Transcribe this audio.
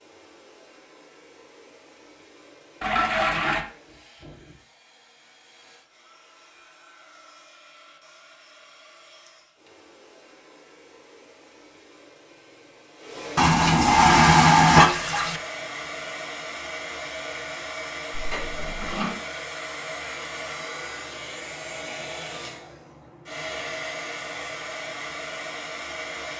(no speech)